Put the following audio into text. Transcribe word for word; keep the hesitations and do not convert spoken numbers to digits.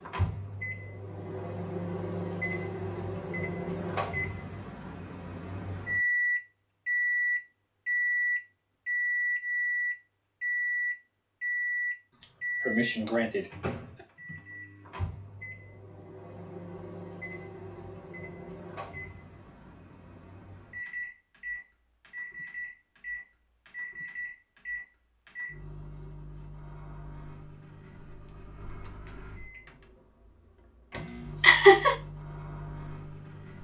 Permission granted.